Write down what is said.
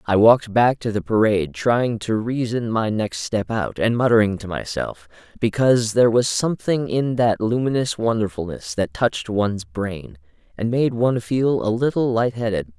I walked back to the parade, trying to reason my next step out, and muttering to myself, because there was something in that luminous wonderfulness that touched one's brain, and made one feel a little lightheaded.